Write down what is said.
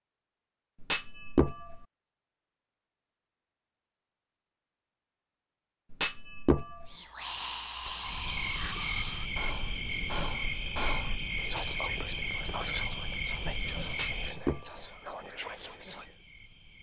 (no speech)